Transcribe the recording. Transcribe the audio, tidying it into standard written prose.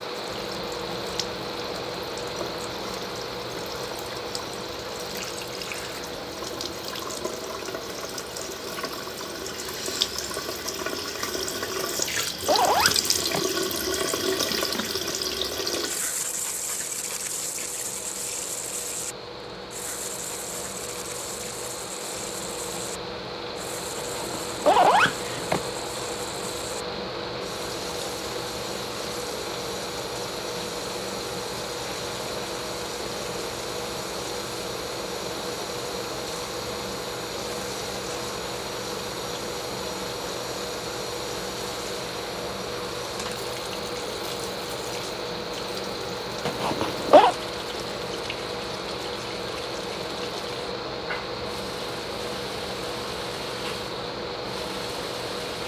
(no speech)